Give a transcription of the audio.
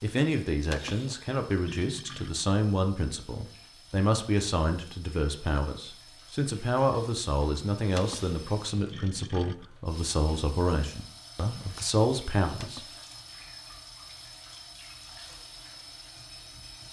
If any of these actions cannot be reduced to the same one principle, they must be assigned to diverse powers, since a power of the soul is nothing else than the proximate principle of the soul's operation, of the soul's powers.